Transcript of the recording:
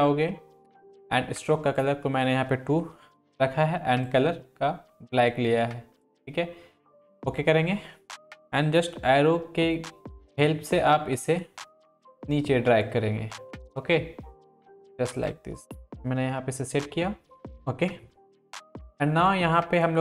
आओगे and stroke का colour को मैंने यहाँ पे 2 रखा है एंड कलर का ब्लैक लिया है। ठीक है, ओके करेंगे एंड जस्ट एरो के हेल्प से आप इसे नीचे ड्रैग करेंगे। Okay, just like this. मैंने यहाँ पे इसे सेट किया। ओके, एंड नाउ यहाँ पे हम लोग